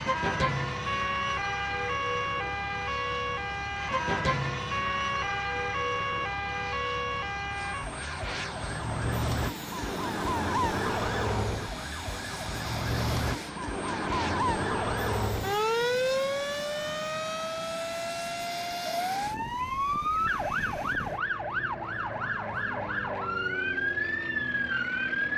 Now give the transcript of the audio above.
(no speech)